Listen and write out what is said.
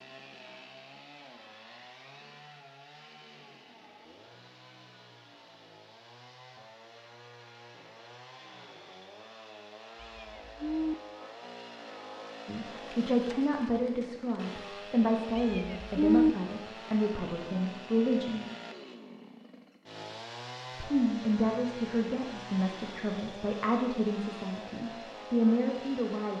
Which I cannot better describe than by styling a democratic and republican religion. He endeavors to forget his domestic troubles by agitating society. The American derives